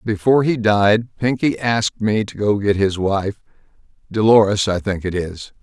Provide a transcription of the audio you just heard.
Before he died, Pinky asked me to go get his wife, Dolores, I think it is.